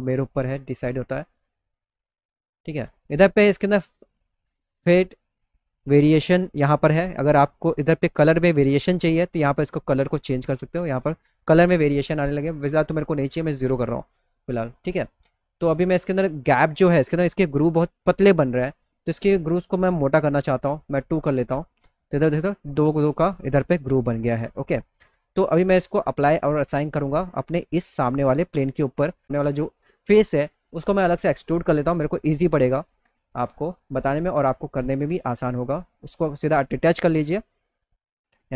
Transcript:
मेरे ऊपर है, डिसाइड होता है, ठीक है। इधर पे इसके अंदर फेड वेरिएशन यहाँ पर है। अगर आपको इधर पे कलर में वेरिएशन चाहिए तो यहाँ पर इसको कलर को चेंज कर सकते हो। यहाँ पर कलर में वेरिएशन आने लगे, फिलहाल तो मेरे को नहीं चाहिए, मैं 0 कर रहा हूँ फिलहाल, ठीक है। तो अभी मैं इसके अंदर गैप जो है, इसके अंदर इसके ग्रूव बहुत पतले बन रहे हैं, तो इसके ग्रूव्स को मैं मोटा करना चाहता हूँ, मैं 2 कर लेता हूँ। तो इधर देखो 2 का इधर पे ग्रूव बन गया है, ओके। तो अभी मैं इसको अप्लाई और असाइन करूँगा अपने इस सामने वाले प्लेन के ऊपर। सामने वाला जो फेस है उसको मैं अलग से एक्सट्रूड कर लेता हूँ, मेरे को ईजी पड़ेगा आपको बताने में और आपको करने में भी आसान होगा। उसको सीधा अटैच कर लीजिए।